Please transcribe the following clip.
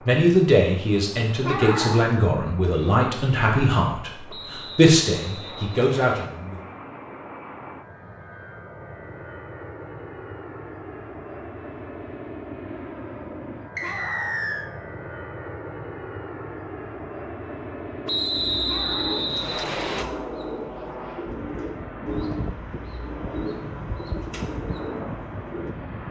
Many the day he has entered the gates of Llangorren with a light and happy heart. This day he goes out of them with